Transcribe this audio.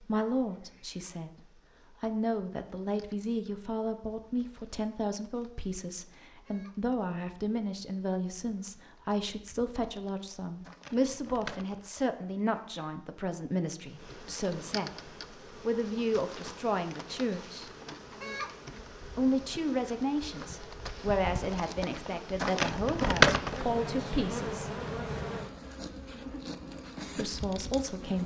"My lord," she said, "I know that the late vizir your father bought me for 10,000 gold pieces, and though I have diminished in value since, I should still fetch a large sum." Mr. Boffin had certainly not joined the present ministry, so he said, with a view of destroying the church. Only 2 resignations, whereas it had been expected that the whole house would fall to pieces. Sir Swallow also came